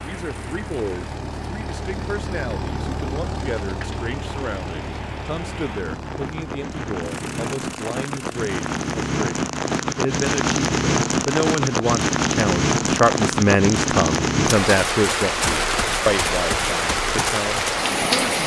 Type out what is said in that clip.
These are three boys, three distinct personalities who've been lumped together in strange surroundings. Tom stood there, looking at the empty door, almost blind with rage and frustration. It had been achievable, but no one had wanted to challenge sharp Mr. Manning's tongue and come after its rescue. Fight, wise Tom, said Tom.